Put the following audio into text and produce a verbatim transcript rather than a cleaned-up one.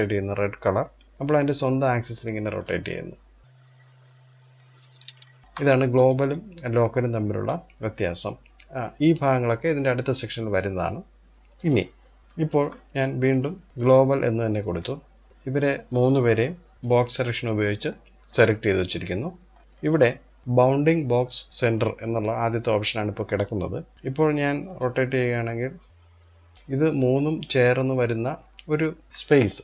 ചെയ്യുന്നു red colour. അപ്പോൾ അതിൻ്റെ സ്വന്തം ആക്സിസിൽ ഇങ്ങനെ റൊട്ടേറ്റ് ചെയ്യുന്നു. ഇതാണ് ഗ്ലോബലും ലോക്കലും തമ്മിലുള്ള വ്യത്യാസം. ഈ ഭാഗങ്ങളൊക്കെ ഇതിൻ്റെ അടുത്ത സെക്ഷനിൽ വരുന്നതാണ്. ഇനി ഇപ്പോൾ ഞാൻ വീണ്ടും ഗ്ലോബൽ എന്ന് തന്നെ കൊടുത്തു. ഇവരെ മൂന്ന് പേരെയും ബോക്സ് സെലക്ഷൻ ഉപയോഗിച്ച് സെലക്ട് ചെയ്ത് വെച്ചിരിക്കുന്നു. ഇവിടെ ബൗണ്ടിങ് ബോക്സ് സെൻറ്റർ എന്നുള്ള ആദ്യത്തെ ഓപ്ഷനാണ് ഇപ്പോൾ കിടക്കുന്നത്. ഇപ്പോൾ ഞാൻ റൊട്ടേറ്റ് ചെയ്യുകയാണെങ്കിൽ ഇത് മൂന്നും ചേർന്ന് വരുന്ന ഒരു സ്പേസ്